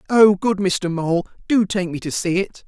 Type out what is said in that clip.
Oh, good Mr. Mole, do take me to see it.